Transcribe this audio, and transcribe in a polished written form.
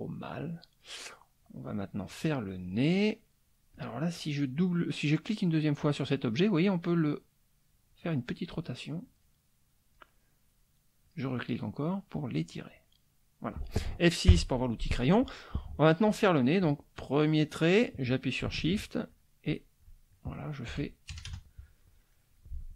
mal. On va maintenant faire le nez. Alors là, si je clique une deuxième fois sur cet objet, vous voyez, on peut le faire une petite rotation. Je reclique encore pour l'étirer. Voilà. F6 pour avoir l'outil crayon. On va maintenant faire le nez. Donc premier trait, j'appuie sur Shift et voilà, je fais